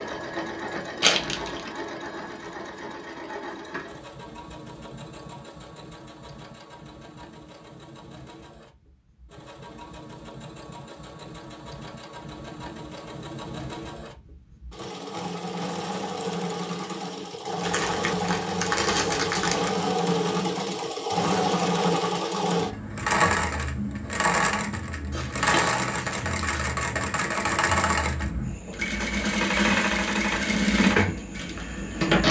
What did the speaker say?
(no speech)